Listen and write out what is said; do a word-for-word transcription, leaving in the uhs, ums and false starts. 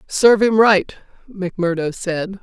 "Serve him right," McMurdo said.